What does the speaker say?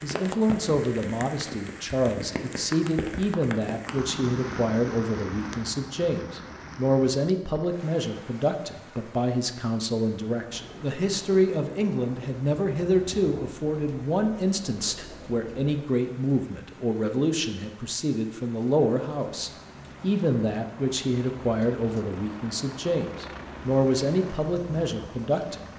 His influence over the modesty of Charles exceeded even that which he had acquired over the weakness of James, nor was any public measure productive but by his counsel and direction. The history of England had never hitherto afforded one instance where any great movement or revolution had proceeded from the lower house, even that which he had acquired over the weakness of James, nor was any public measure productive